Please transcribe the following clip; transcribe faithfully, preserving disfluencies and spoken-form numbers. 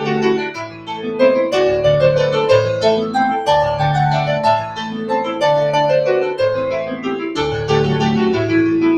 (no speech)